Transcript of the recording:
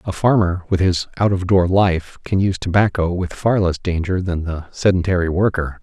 A farmer with his out-of-door life can use tobacco with far less danger than the sedentary worker.